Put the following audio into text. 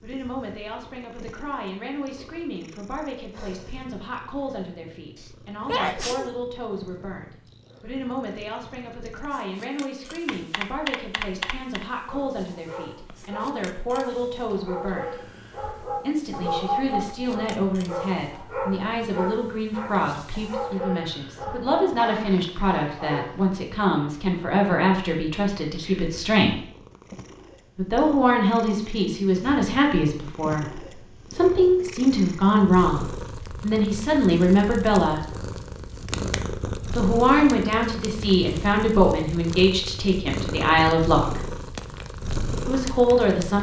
But in a moment they all sprang up with a cry and ran away screaming, for Barbaik had placed pans of hot coals under their feet, and all their 4 little toes were burned. But in a moment they all sprang up with a cry and ran away screaming, for Barbaik had placed pans of hot coals under their feet, and all their poor little toes were burned. Instantly she threw the steel net over his head, and the eyes of a little green frog peeped through the meshes. But love is not a finished product that, once it comes, can forever after be trusted to keep its strength. But though Huarn held his peace, he was not as happy as before. Something seemed to have gone wrong, and then he suddenly remembered Bella. So Huarn went down to the sea and found a boatman who engaged to take him to the Isle of Luck. It was cold or the sun